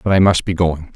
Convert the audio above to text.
but I must be going.